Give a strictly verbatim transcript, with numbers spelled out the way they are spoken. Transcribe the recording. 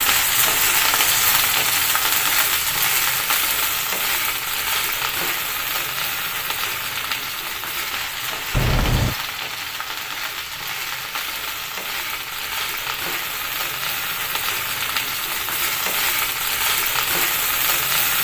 (no speech)